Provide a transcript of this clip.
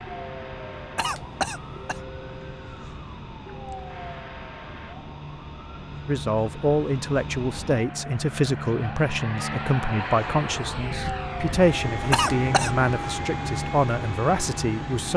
Resolve all intellectual states into physical impressions accompanied by consciousness. Reputation of his being a man of the strictest honour and veracity was so